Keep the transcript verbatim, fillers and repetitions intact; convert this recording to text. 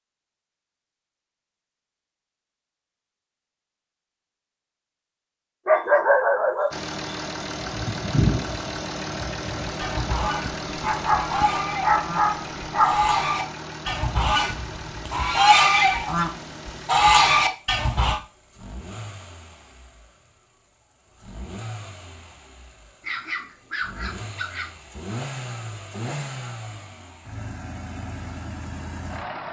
(no speech)